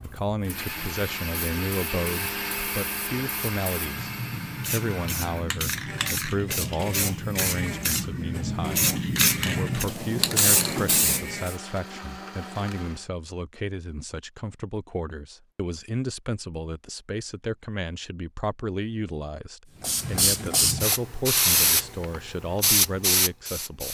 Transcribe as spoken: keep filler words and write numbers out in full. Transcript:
The colony took possession of their new abode, but few formalities. Everyone, however, approved of all the internal arrangements of Nina's Hive, and were profuse in their expressions of satisfaction at finding themselves located in such comfortable quarters. It was indispensable that the space at their command should be properly utilized, and yet that the several portions of the store should all be readily accessible.